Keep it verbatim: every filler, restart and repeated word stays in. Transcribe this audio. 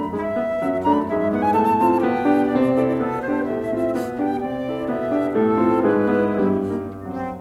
(no speech)